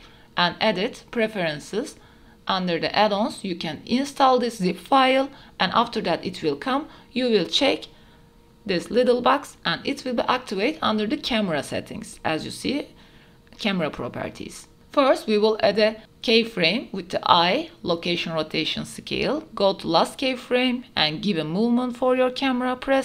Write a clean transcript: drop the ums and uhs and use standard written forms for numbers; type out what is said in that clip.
and edit preferences. Under the add-ons, you can install this zip file, and after that it will come. You will check this little box and it will be activated under the camera settings, as you see, camera properties. First, we will add a keyframe with the eye, location rotation scale. Go to last keyframe and give a movement for your camera. Press